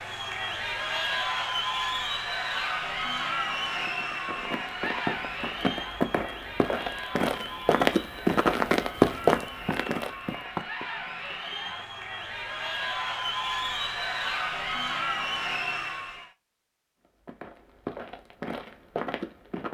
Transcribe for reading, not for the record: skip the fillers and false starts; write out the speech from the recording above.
(no speech)